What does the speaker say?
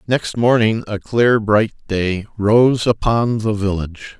Next morning, a clear, bright day rose upon the village.